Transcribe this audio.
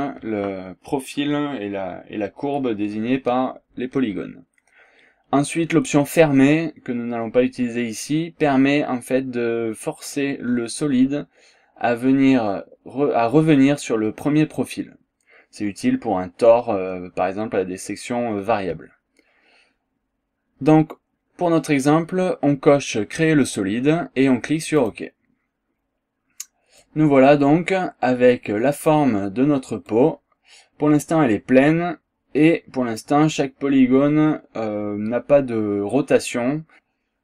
le profil et la courbe désignée par les polygones. Ensuite, l'option fermée, que nous n'allons pas utiliser ici, permet en fait de forcer le solide à revenir sur le premier profil. C'est utile pour un tore, par exemple à des sections variables. Donc, pour notre exemple, on coche créer le solide et on clique sur OK. Nous voilà donc avec la forme de notre peau. Pour l'instant, elle est pleine et pour l'instant, chaque polygone n'a pas de rotation.